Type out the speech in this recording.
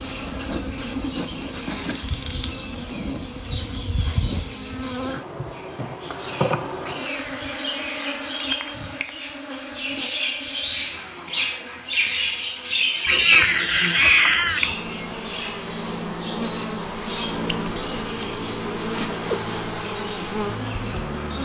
(no speech)